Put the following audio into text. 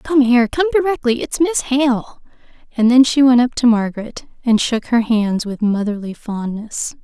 "Come here, come directly, it's Miss Hale." And then she went up to Margaret and shook her hands with motherly fondness.